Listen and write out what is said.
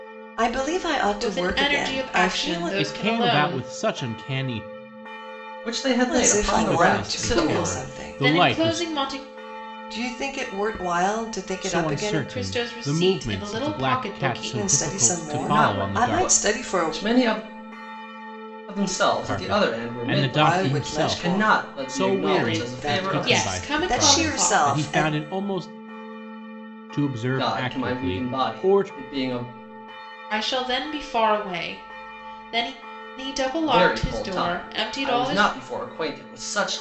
I believe I ought to work again. Of action, it came about with such uncanny... Which they had later found around to something. The light do you think it worthwhile to think it up again? The movements of the black cat so difficult to follow on the dark. I might study for many of themselves at the other end were and the doctor himself cannot let so weary that she herself he found it almost to observe accurately or being a I shall then be far away. Then he double locked his door, emptied all his... I was not before acquainted with such